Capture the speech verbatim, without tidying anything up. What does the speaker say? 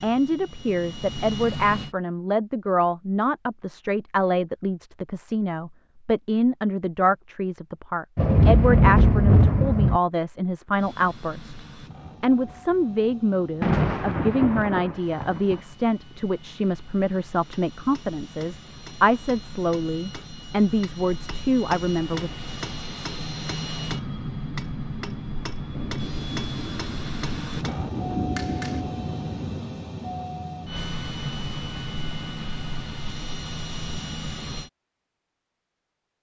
and it appears that Edward Ashburnham led the girl not up the straight alley that leads to the casino, but in under the dark trees of the park. Edward Ashburnham told me all this in his final outburst, and with some vague motive of giving her an idea of the extent to which she must permit herself to make confidences, I said slowly, and these words too I remember with